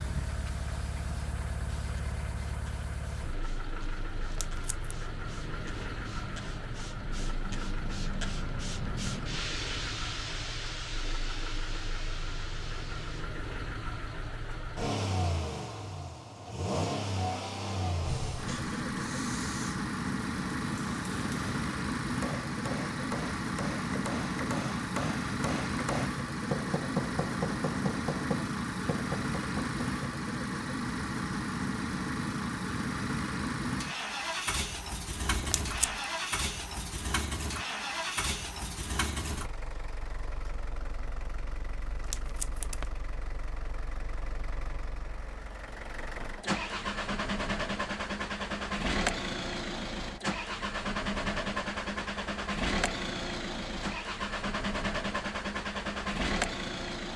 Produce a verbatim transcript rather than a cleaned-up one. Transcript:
(no speech)